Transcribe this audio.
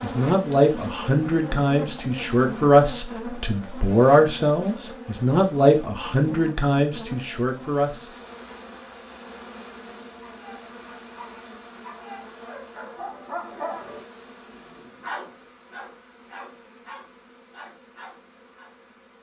Is not life 100 times too short for us to bore ourselves? Is not life 100 times too short for us?